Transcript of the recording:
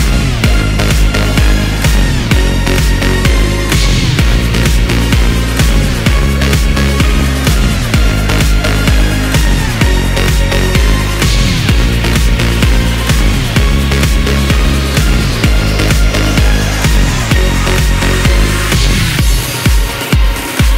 (no speech)